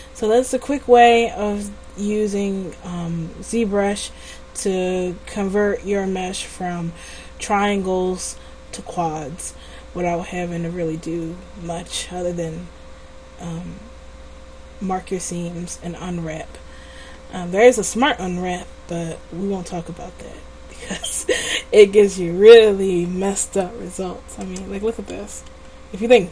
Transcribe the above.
So that's a quick way of using ZBrush to convert your mesh from triangles to quads without having to really do much other than mark your seams and unwrap. There is a smart unwrap, but we won't talk about that because it gives you really messed up results. I mean, like, look at this. If you think